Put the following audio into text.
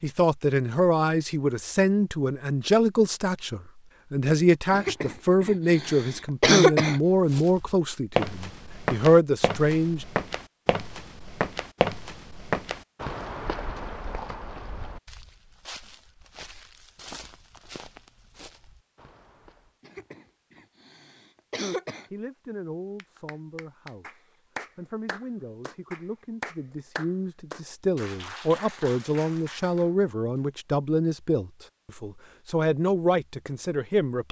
He thought that in her eyes he would ascend to an angelical stature, and as he attached the fervent nature of his companion more and more closely to him, he heard the strange He lived in an old sombre house, and from his windows he could look into the disused distillery, or upwards along the shallow river on which Dublin is built. So I had no right to consider him